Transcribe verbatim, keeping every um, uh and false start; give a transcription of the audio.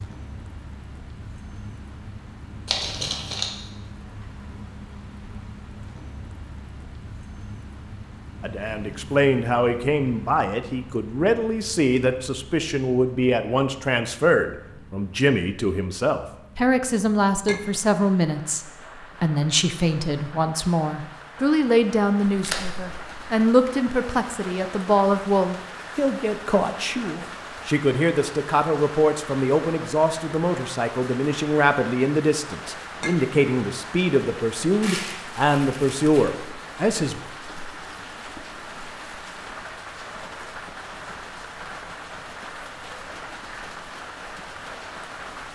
And explained how he came by it, he could readily see that suspicion would be at once transferred from Jimmy to himself. Paroxysm lasted for several minutes, and then she fainted once more. Julie laid down the newspaper and looked in perplexity at the ball of wool. He'll get caught, sure. She could hear the staccato reports from the open exhaust of the motorcycle diminishing rapidly in the distance, indicating the speed of the pursued and the pursuer. As his